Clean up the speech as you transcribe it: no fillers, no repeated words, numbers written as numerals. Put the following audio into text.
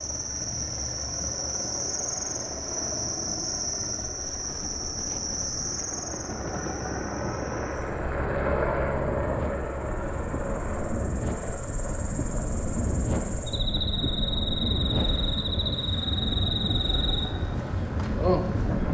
Oh